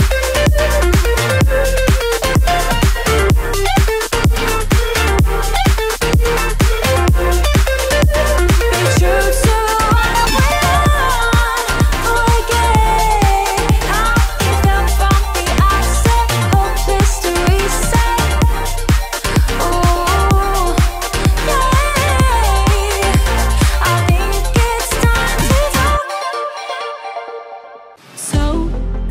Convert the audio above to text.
(no speech)